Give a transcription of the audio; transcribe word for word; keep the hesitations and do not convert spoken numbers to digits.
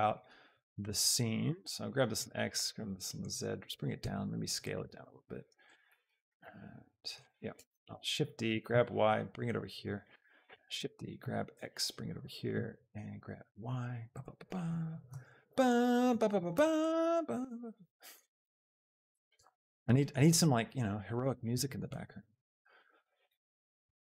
out the seam. So I'll grab this in X, grab this in the Z, just bring it down, maybe scale it down a little bit. And yeah, I'll Shift D, grab Y, bring it over here. Shift D, grab X, bring it over here, and grab Y. Ba, ba, ba, ba, ba, ba, ba, ba, ba. I need I need some like, you know, heroic music in the background.